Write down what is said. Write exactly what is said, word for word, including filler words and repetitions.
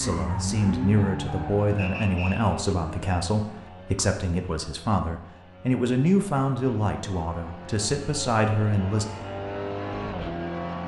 Ursula seemed nearer to the boy than anyone else about the castle, excepting it was his father, and it was a newfound delight to Otto to sit beside her and listen.